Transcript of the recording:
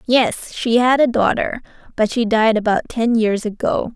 Yes, she had a daughter, but she died about 10 years ago.